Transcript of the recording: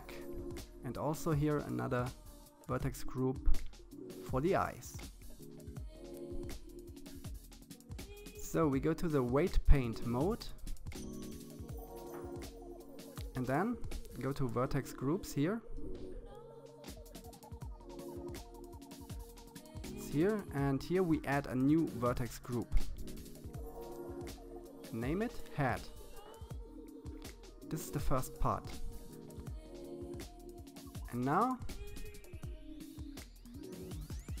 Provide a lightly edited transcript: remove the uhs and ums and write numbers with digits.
And also here another vertex group for the eyes. So we go to the weight paint mode and then go to vertex groups here. It's here, and here we add a new vertex group. Name it head. This is the first part. And now